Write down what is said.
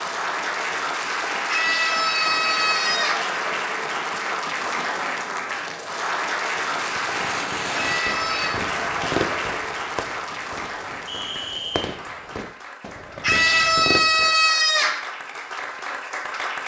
(no speech)